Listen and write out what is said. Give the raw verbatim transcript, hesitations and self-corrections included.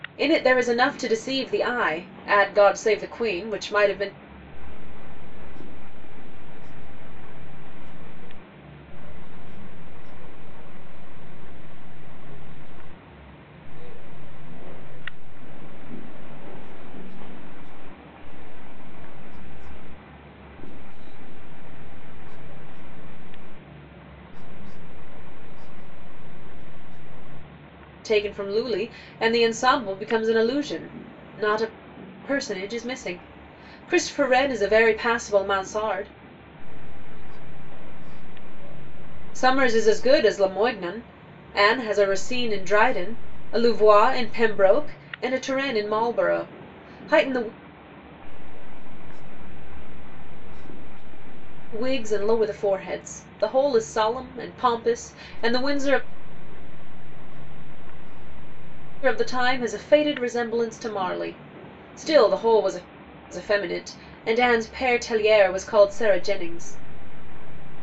In it there is enough to deceive the eye. Add God Save the Queen, which might have been taken from Lully, and the ensemble becomes an illusion. Not a personage is missing. Christopher Wren is a very passable Mansard. Somers is as good as Lamoignon. Anne has a Racine in Dryden, a Louvois in Pembroke, and a Turenne in Marlborough. Heighten the wigs and lower the foreheads. The whole is solemn and pompous, and the Windsor of the time has a faded resemblance to Marley. Still the whole was effeminate, and Anne's Père Tellier was called Sarah Jennings.